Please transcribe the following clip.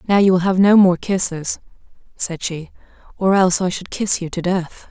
"Now you will have no more kisses," said she, "or else I should kiss you to death."